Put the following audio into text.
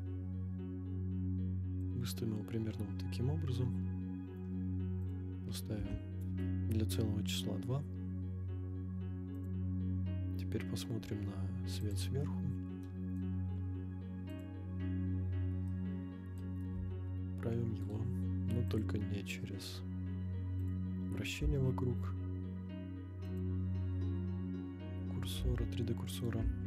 Выставим его примерно вот таким образом. Поставим для целого числа 2. Теперь посмотрим на свет сверху. Правим его, но только не через вращение вокруг курсора, 3D курсора,